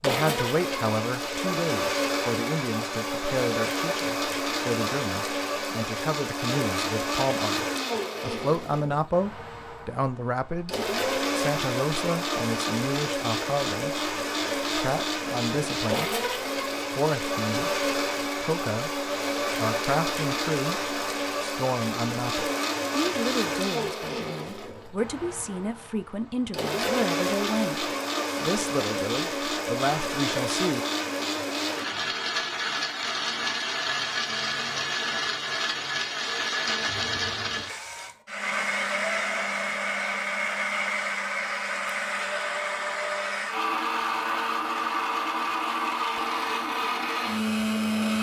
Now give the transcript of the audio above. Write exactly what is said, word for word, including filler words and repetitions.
They had to wait, however, two days for the Indians to prepare their teachers for the journey and to cover the canoes with palm oil. Afloat on the Napo, down the rapids, Santa Rosa and its newish alcalde, Pratt on Discipline, Forest King, Coca, our crafting crew, Storm on the Napo. These little doors, by the way, were to be seen at frequent intervals wherever they went. This little village, the last we shall see.